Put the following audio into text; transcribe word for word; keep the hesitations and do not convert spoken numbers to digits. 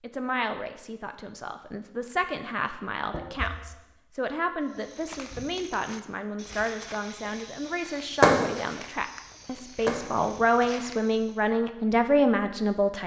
It's a mile race, he thought to himself, and it's the second half mile that counts. So it happened that this was the main thought in his mind when the starter's gong sounded and the racers shot away down the track. Baseball, rowing, swimming, running, and every imaginable type